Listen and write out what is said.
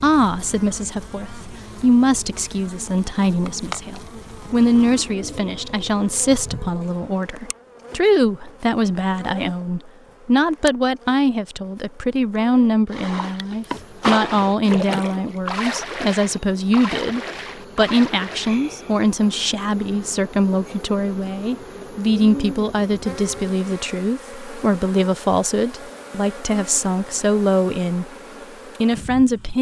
"Ah," said Mrs. Hepworth, "you must excuse this untidiness, Miss Hale. When the nursery is finished, I shall insist upon a little order." "True, that was bad, I own. Not but what I have told a pretty round number in my life, not all in downright words, as I suppose you did, but in actions, or in some shabby circumlocutory way, leading people either to disbelieve the truth, or believe a falsehood, like to have sunk so low in a friend's opinion